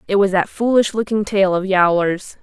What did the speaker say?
It was that foolish-looking tail of Yowler's.